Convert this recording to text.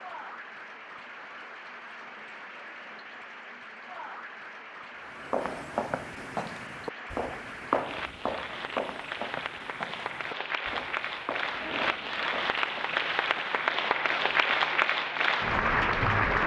(no speech)